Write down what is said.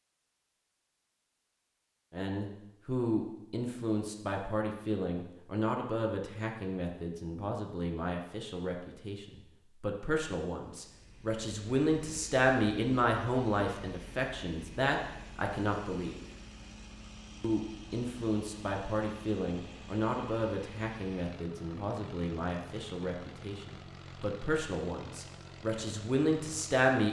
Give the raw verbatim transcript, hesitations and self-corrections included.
and who, influenced by party feeling, are not above attacking methods and possibly my official reputation, but personal ones, wretches willing to stab me in my home life and affections, that I cannot believe. Who, influenced by party feeling, are not above attacking methods and possibly my official reputation, but personal ones, wretches willing to stab me